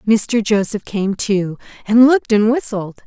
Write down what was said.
Mr. Joseph came too, and looked and whistled.